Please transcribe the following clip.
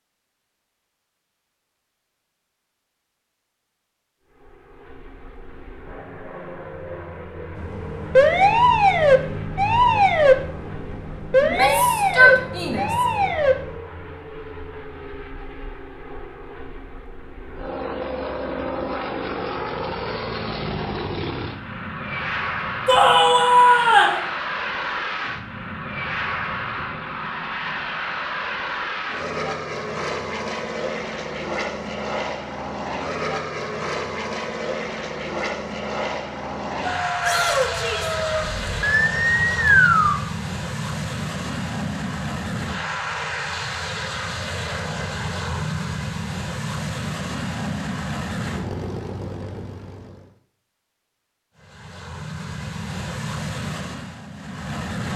Mr. Penis.